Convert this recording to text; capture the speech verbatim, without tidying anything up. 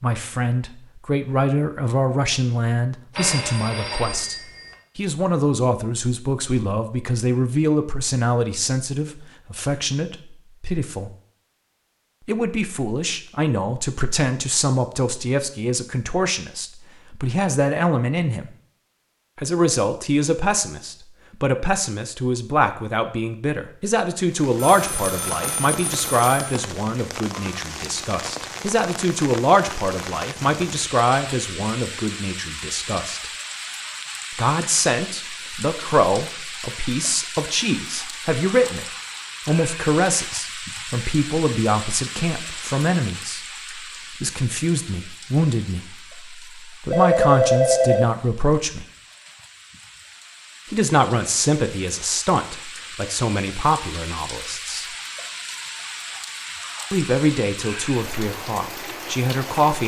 My friend, great writer of our Russian land, listen to my request. He is one of those authors whose books we love because they reveal a personality sensitive, affectionate, pitiful. It would be foolish, I know, to pretend to sum up Dostoevsky as a contortionist, but he has that element in him. As a result, he is a pessimist, but a pessimist who is black without being bitter. His attitude to a large part of life might be described as one of good-natured disgust. His attitude to a large part of life might be described as one of good-natured disgust. God sent the crow a piece of cheese. Have you written it? Almost caresses from people of the opposite camp, from enemies. This confused me, wounded me, but my conscience did not reproach me. He does not run sympathy as a stunt, like so many popular novelists. I sleep every day till two or three o'clock. She had her coffee